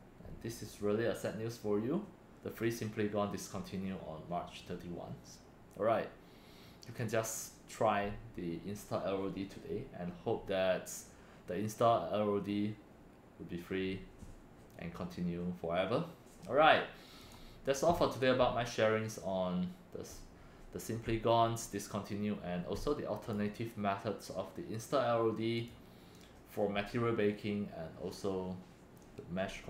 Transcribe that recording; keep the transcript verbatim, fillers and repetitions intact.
This is really a sad news for you. The free Simply Gone discontinued on March thirty-first. Alright, you can just try the install L O D today and hope that the install L O D will be free and continue forever. Alright, that's all for today about my sharings on the, the Simply Gone's discontinued and also the alternative methods of the install L O D for material baking and also the mesh